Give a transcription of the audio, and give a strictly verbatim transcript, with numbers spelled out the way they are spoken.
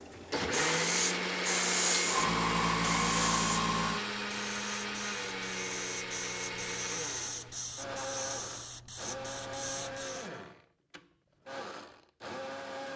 (no speech)